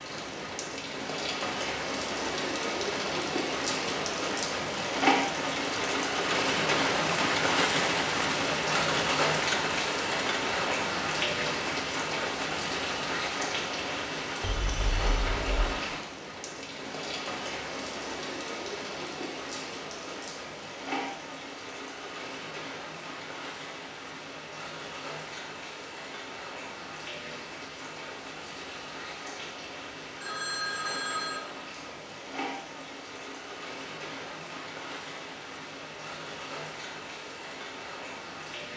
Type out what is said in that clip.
(no speech)